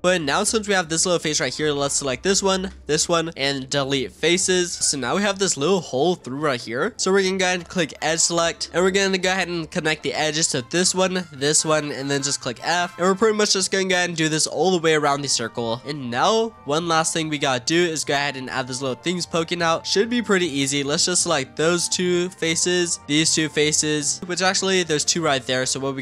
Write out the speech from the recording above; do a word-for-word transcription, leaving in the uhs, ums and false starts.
But now since we have this little face right here, let's select this one, this one, and delete faces. So now we have this little hole through right here. So we're gonna go ahead and click edge select, and we're gonna go ahead and connect the edges to this one, this one, and then just click F. And we're pretty much just gonna go ahead and do this all the way around the circle. And now one last thing we gotta do is go ahead and add those little things poking out. Should be pretty easy. Let's just select those two faces, these two faces, which actually there's two right there. So what we